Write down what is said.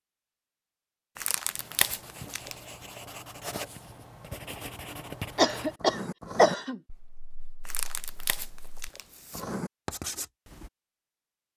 (no speech)